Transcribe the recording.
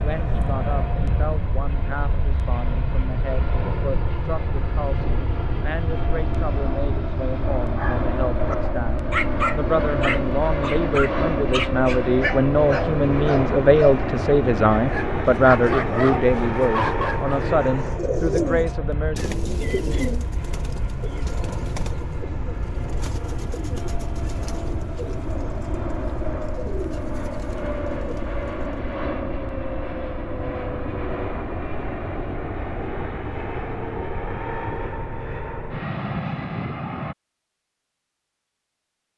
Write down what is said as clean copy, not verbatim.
When he got up, he felt one half of his body from the head to the foot struck with palsy, and with great trouble made his way home for the help of his staff. The brother having long laboured under this malady, when no human means availed to save his eye, but rather it grew daily worse, on a sudden, through the grace of the mercy.